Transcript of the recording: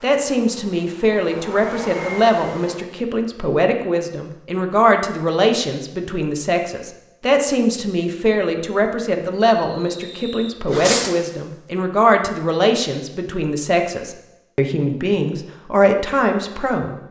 That seems to me fairly to represent the level of Mr. Kipling's poetic wisdom in regard to the relations between the sexes. That seems to me fairly to represent the level of Mr. Kipling's poetic wisdom in regard to the relations between the sexes. Human beings are at times prone